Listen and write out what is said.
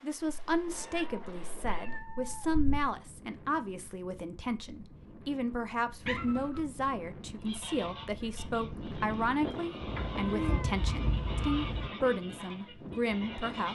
This was unmistakably said with some malice and obviously with intention, even perhaps with no desire to conceal that he spoke ironically and with intention. Burdensome, grim perhaps,